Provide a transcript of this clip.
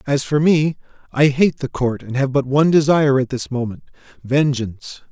As for me, I hate the court and have but one desire at this moment: vengeance.